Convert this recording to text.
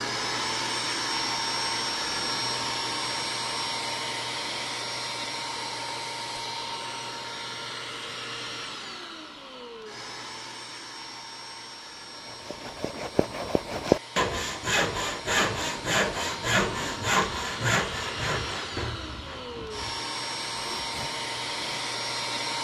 (no speech)